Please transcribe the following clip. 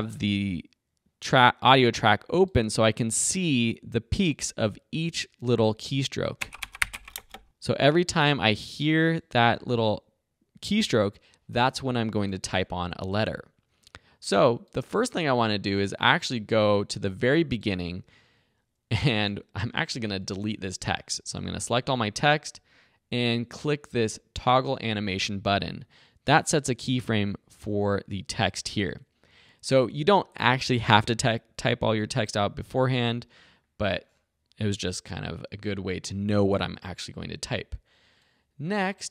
the audio track open so I can see the peaks of each little keystroke. So every time I hear that little keystroke, that's when I'm going to type on a letter. So the first thing I want to do is actually go to the very beginning, and I'm actually going to delete this text. So I'm going to select all my text and click this toggle animation button. That sets a keyframe for the text here. So you don't actually have to type all your text out beforehand, but it was just kind of a good way to know what I'm actually going to type. Next,